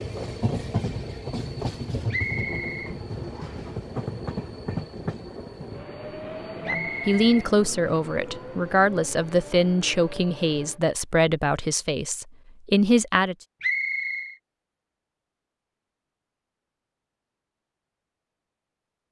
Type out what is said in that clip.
He leaned closer over it, regardless of the thin, choking haze that spread about his face. In his attitude,